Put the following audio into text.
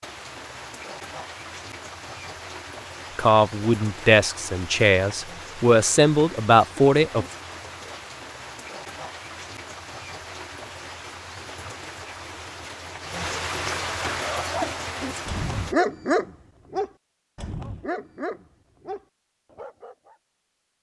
Carved wooden desks and chairs were assembled about 40 of